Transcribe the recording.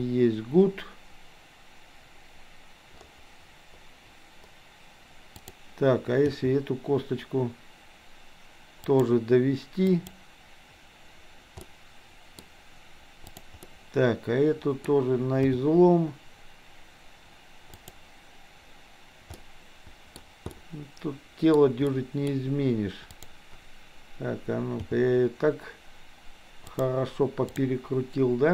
Ist gut. Так, а если эту косточку тоже довести? Так, а эту тоже на излом. Тут тело дюжить не изменишь. Так, а ну-ка, я ее так хорошо поперекрутил, да?